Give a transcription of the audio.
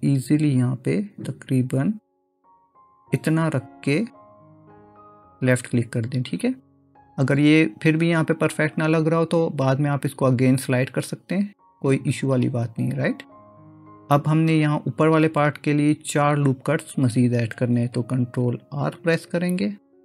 Easily यहाँ पे तकरीबन इतना रख के लेफ़्ट क्लिक कर दें, ठीक है। अगर ये फिर भी यहाँ पे परफेक्ट ना लग रहा हो तो बाद में आप इसको अगेन स्लाइड कर सकते हैं, कोई इशू वाली बात नहीं, राइट। अब हमने यहाँ ऊपर वाले पार्ट के लिए 4 लूप कट्स मज़ीद ऐड करने हैं, तो Ctrl R प्रेस करेंगे